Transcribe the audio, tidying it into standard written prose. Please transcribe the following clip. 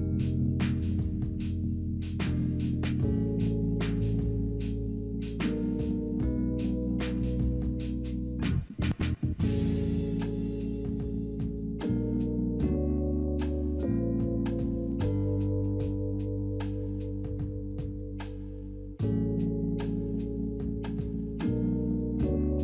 (no speech)